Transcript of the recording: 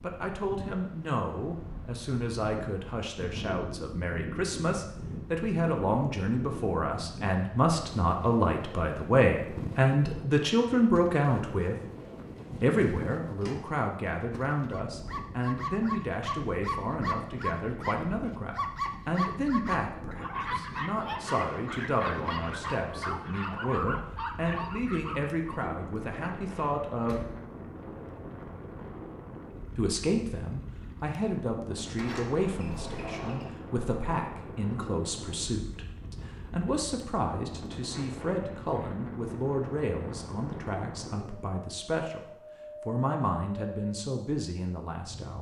But I told him no, as soon as I could hush their shouts of Merry Christmas, that we had a long journey before us, and must not alight by the way. And the children broke out with, everywhere a little crowd gathered round us, and then we dashed away far enough to gather quite another crowd, and then back perhaps, not sorry to double on our steps if need were, and leaving every crowd with a happy thought of. To escape them, I headed up the street away from the station, with the pack in close pursuit, and was surprised to see Fred Cullen with Lord Railes on the tracks up by the Special, for my mind had been so busy in the last hour